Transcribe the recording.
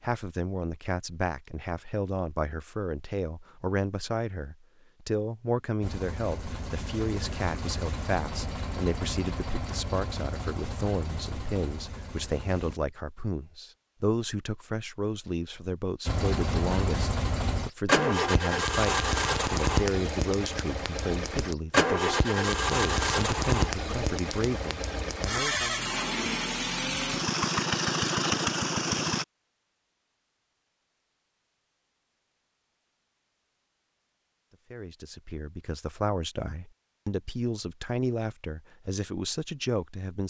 Half of them were on the cat's back and half held on by her fur and tail or ran beside her, till, more coming to their help, the furious cat was held fast, and they proceeded to pick the sparks out of her with thorns and pins, which they handled like harpoons. Those who took fresh rose leaves for their boats floated the longest, but for these they had to fight, and the fairy of the rose tree complained bitterly that they were stealing her clothes and defended her property bravely. Fairies disappear because the flowers die, and appeals of tiny laughter, as if it was such a joke to have been